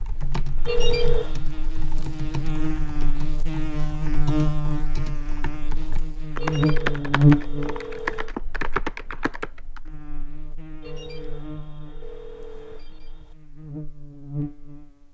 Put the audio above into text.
(no speech)